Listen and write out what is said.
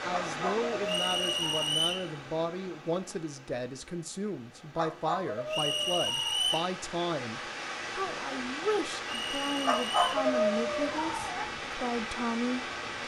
As though it matters in what manner the body, once it is dead, is consumed, by fire, by flood, by time. How I wish Brian would come and live with us, cried Tommy.